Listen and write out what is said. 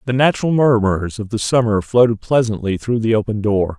The natural murmurs of the summer floated pleasantly through the open door.